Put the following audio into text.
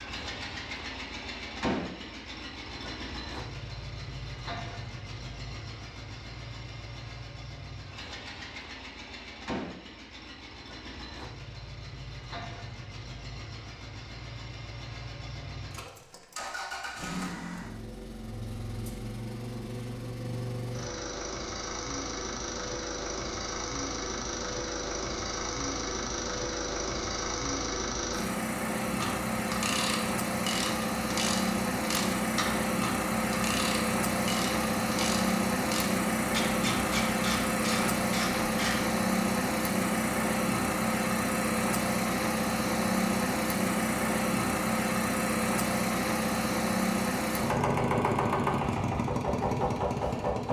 (no speech)